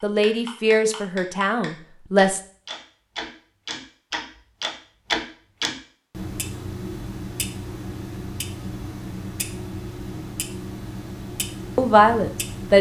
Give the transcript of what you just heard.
The lady fears for her town, lest violet.